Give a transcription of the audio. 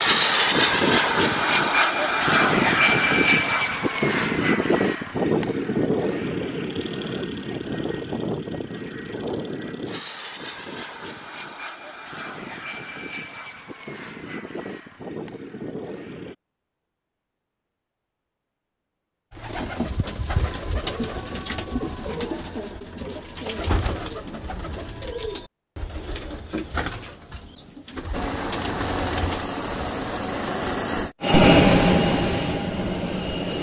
(no speech)